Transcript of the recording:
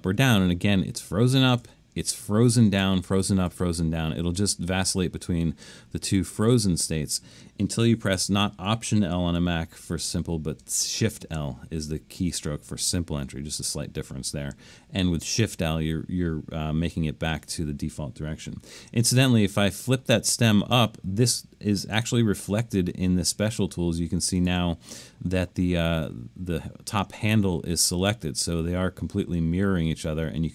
or down. And again, it's frozen up, it's frozen down, frozen up, frozen down. It'll just vacillate between the two frozen states until you press not Option L on a Mac for simple, but Shift L is the keystroke for simple entry, just a slight difference there. And with Shift L, you're making it back to the default direction. Incidentally, if I flip that stem up, this is actually reflected in the special tools. You can see now that the top handle is selected, so they are completely mirroring each other, and you